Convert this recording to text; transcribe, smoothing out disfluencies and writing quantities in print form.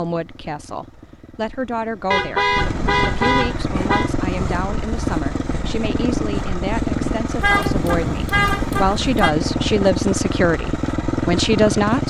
Elmwood Castle. Let her daughter go there. A few weeks or months I am down in the summer. She may easily in that extensive house avoid me. While she does, she lives in security. When she does not,